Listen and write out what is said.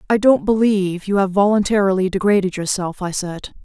"I don't believe you have voluntarily degraded yourself," I said.